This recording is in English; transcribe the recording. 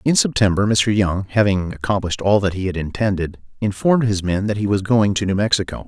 In September, Mr. Young, having accomplished all that he had intended, informed his men that he was going to New Mexico.